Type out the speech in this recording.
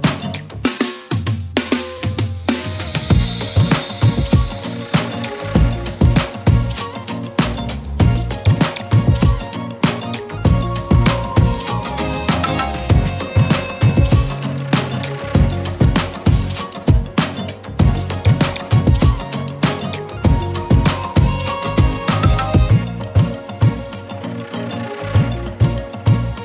(no speech)